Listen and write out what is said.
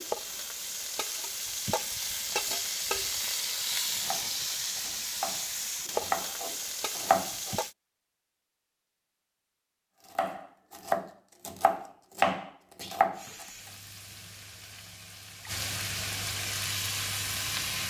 (no speech)